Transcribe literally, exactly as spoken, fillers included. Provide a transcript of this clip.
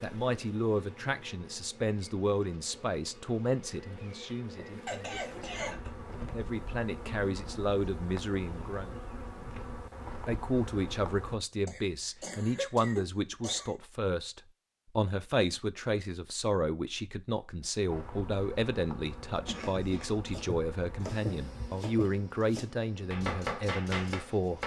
That mighty law of attraction that suspends the world in space torments it and consumes it. Every planet carries its load of misery and groan. They call to each other across the abyss, and each wonders which will stop first. On her face were traces of sorrow which she could not conceal, although evidently touched by the exalted joy of her companion, while you were in greater danger than you have ever known before.